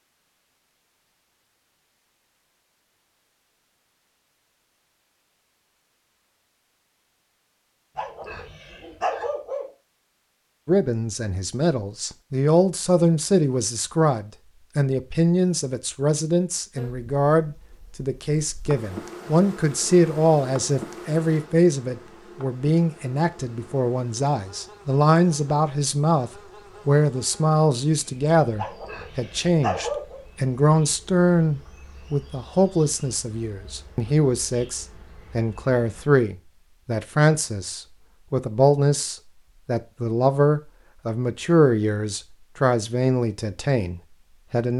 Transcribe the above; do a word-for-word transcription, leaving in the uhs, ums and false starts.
Ribbons and his medals, the old southern city was described, and the opinions of its residents in regard to the case given. One could see it all as if every phase of it were being enacted before one's eyes. The lines about his mouth, where the smiles used to gather, had changed and grown stern with the hopelessness of years. He was six, and Claire three. That Francis, with a boldness that the lover of mature years tries vainly to attain, had